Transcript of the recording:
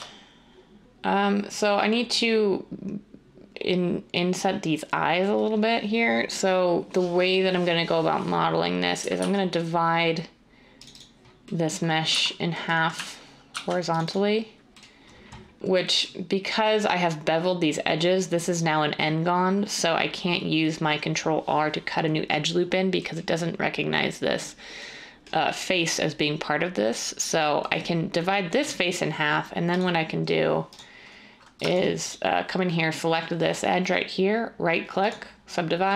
So I need to inset these eyes a little bit here. So the way that I'm going to go about modeling this is I'm going to divide this mesh in half horizontally, which, because I have beveled these edges, this is now an n-gon, so I can't use my Control R to cut a new edge loop in because it doesn't recognize this face as being part of this. So I can divide this face in half, and then what I can do is come in here, select this edge right here, right click, subdivide.